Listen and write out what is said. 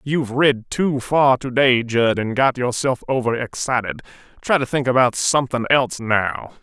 You've rid too far today, Judd, and got yourself overexcited. Try to think about something else now.